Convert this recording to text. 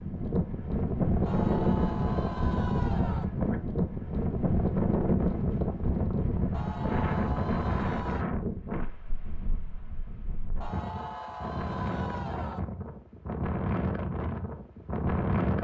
(no speech)